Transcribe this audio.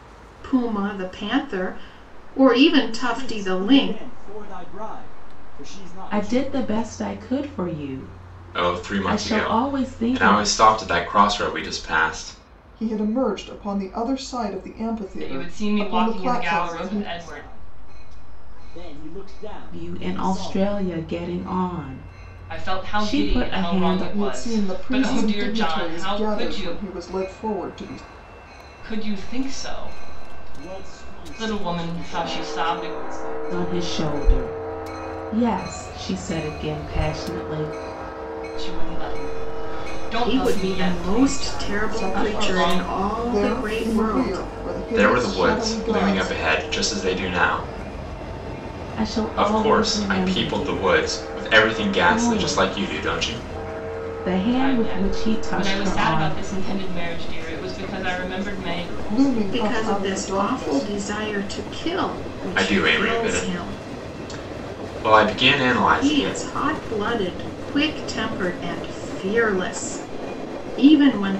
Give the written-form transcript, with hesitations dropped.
Puma the panther, or even Tufty the lynx. I did the best I could for you. Oh, 3 months ago. I shall always think. And I was stopped at that crossroad we just passed. He had emerged upon the other side of the amphitheater. You would see me walking in the galleries with Edward. Then you looked down. You in Australia getting on. I felt how giddy and how wrong it was. But oh dear John, how could you? He was led forward to be. Could you think so? Little woman, how she sobbed on his shoulder. Yes, she said again passionately. She wouldn't let him. He would be the most terrible creature in all the great world. There were the woods, looming up ahead, just as they do now. Of course, I peopled the woods with everything ghastly, just like you do, don't you? The hand with which he touched her arm. When I was sad about this intended marriage, dear, it was because I remembered May. Because of this awful desire to kill. I do, Avery, admit it. Well, I began analyzing it. He is hot-blooded, quick-tempered, and fearless. Even when